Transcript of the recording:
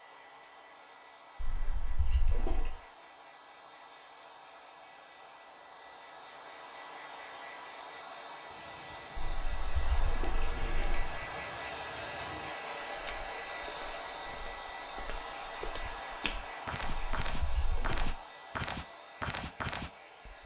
(no speech)